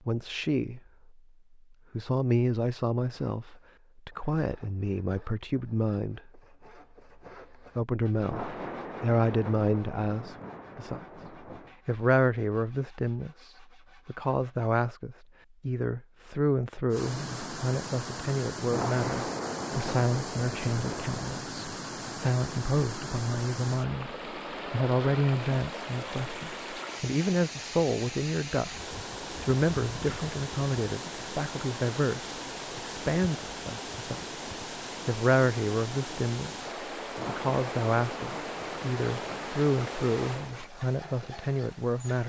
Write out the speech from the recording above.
whence she, who saw me as I saw myself, to quiet in me my perturbed mind, opened her mouth. Ere I did mind to ask, besides, if rarity were of this dimness, the cause thou askest, either through and through, find it thus attenuate were it matter, for silence in her changed countenance, silence imposed upon my eager mind, and had already in advance made questions. And even as the soul within your dust, through members different and accommodated, faculties diverse, expands itself besides, if rarity were of this dimness, the cause thou askest, either through and through, find it thus attenuate were of matter,